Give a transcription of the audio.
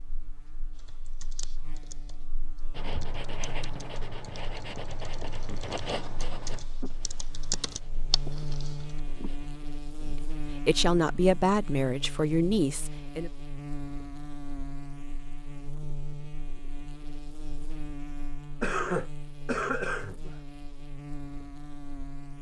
It shall not be a bad marriage for your niece.